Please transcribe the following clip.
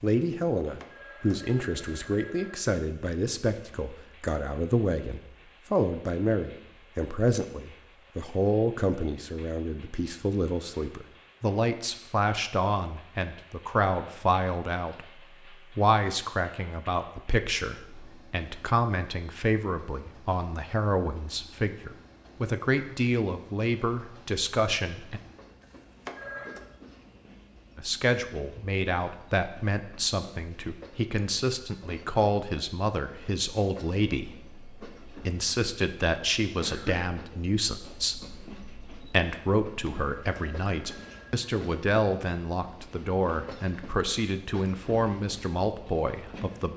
Lady Helena, whose interest was greatly excited by this spectacle, got out of the wagon, followed by Mary, and presently the whole company surrounded the peaceful little sleeper. The lights flashed on, and the crowd filed out, wisecracking about the picture and commenting favorably on the heroine's figure. With a great deal of labor, discussion, and a schedule made out that meant something to him. He consistently called his mother his old lady, insisted that she was a damned nuisance, and wrote to her every night. Mr. Waddell then locked the door and proceeded to inform Mr. Maltboy of the